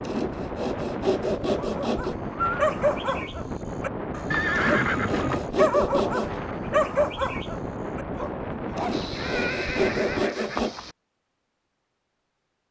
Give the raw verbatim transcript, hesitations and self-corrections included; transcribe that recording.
(no speech)